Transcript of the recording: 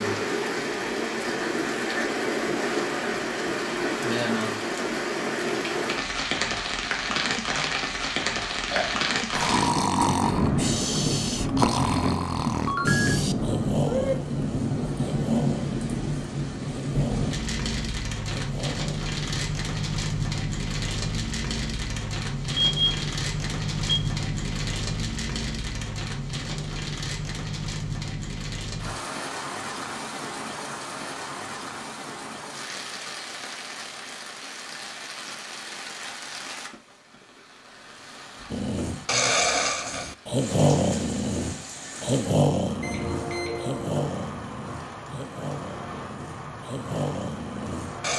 (no speech)